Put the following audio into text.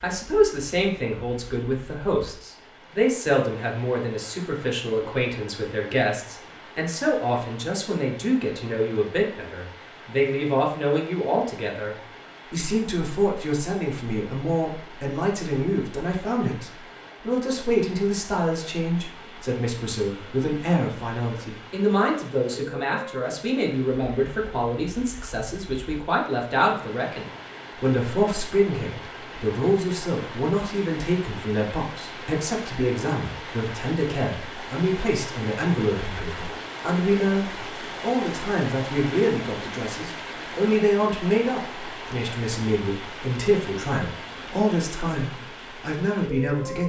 I suppose the same thing holds good with the hosts. They seldom have more than a superficial acquaintance with their guests, and so often just when they do get to know you a bit better, they leave off knowing you altogether. You seem to have thought your sending for me a more enlightening move than I found it. We'll just wait until the styles change, said Miss Priscilla, with an air of finality. In the minds of those who come after us, we may be remembered for qualities and successes which we quite left out of the reckoning. When the fourth spring came, the rolls of silk were not even taken from their box, except to be examined with tender care and replaced in the enveloping paper. And we learned all the time that we've really got the dresses, only they aren't made up, finished Miss Amelia in tearful triumph. All this time, I've never been able to get